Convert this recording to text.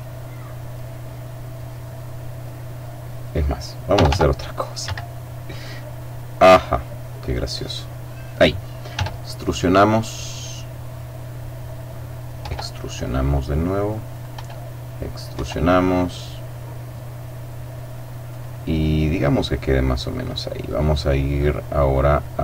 Es más, vamos a hacer otra cosa. Ajá, qué gracioso. Ahí. Extrusionamos de nuevo. Extrusionamos. Y digamos que quede más o menos ahí. Vamos a ir ahora a